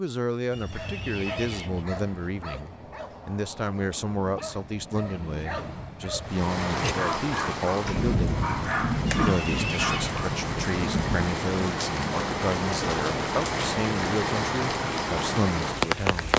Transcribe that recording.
was early on a particularly dismal November evening, and this time we were somewhere out southeast London way, just beyond what we used to call the building. You know, these districts of rich in trees and primary fields and market gardens that are about the same in the real country as slums to a town.